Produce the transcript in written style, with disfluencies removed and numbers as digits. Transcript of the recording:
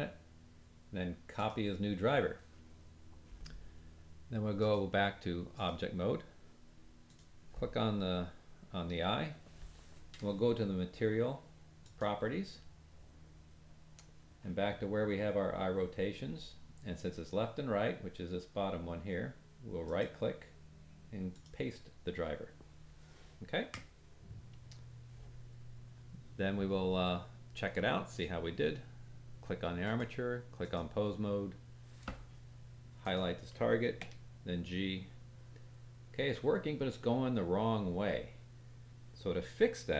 then copy as new driver. Then we'll go back to object mode, click on the eye, we'll go to the material properties and back to where we have our eye rotations, and since it's left and right, which is this bottom one here, we'll right click and paste the driver. Okay? Then we will check it out, see how we did. Click on the armature, click on pose mode, highlight this target, then G. Okay, it's working, but it's going the wrong way. So to fix that,